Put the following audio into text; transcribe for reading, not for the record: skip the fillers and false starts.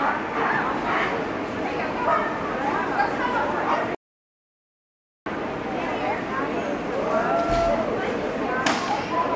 (no speech)